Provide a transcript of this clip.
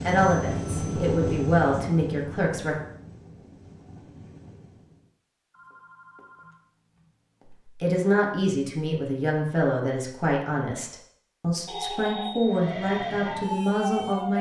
At all events, it would be well to make your clerk's It is not easy to meet with a young fellow that is quite honest. I sprang forward right up to the muzzle of my